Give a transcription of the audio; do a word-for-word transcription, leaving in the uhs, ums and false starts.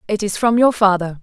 It is from your father.